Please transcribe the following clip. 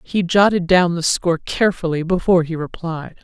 He jotted down the score carefully before he replied.